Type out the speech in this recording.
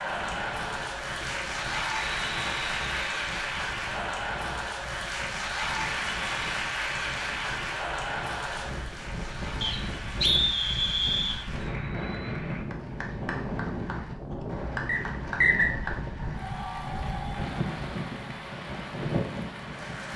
(no speech)